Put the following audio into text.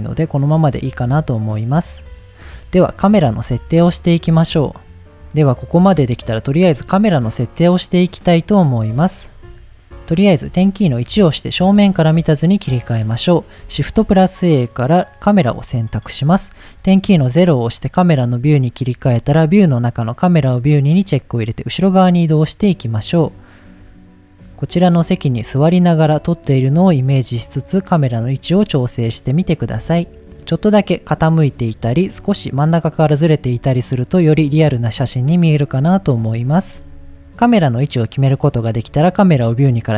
のでこのままでいいかなと思います。ではカメラの設定をしていきましょう。ではここまでできたらとりあえずカメラの設定をしていきたいと思います。とりあえず点キーの1を押して正面から見た図に切り替えましょう。Shift+A からカメラを選択します。点キーの0を押してカメラのビューに切り替えたらビューの中のカメラをビューにチェックを入れて後ろ側に移動していきましょう。こちらの席に座りながら撮っているのをイメージしつつカメラの位置を調整してみてください。ちょっとだけ傾いていたり少し真ん中からずれていたりするとよりリアルな写真に見えるかなと思います。カメラの位置を決めることができたらカメラをビューにから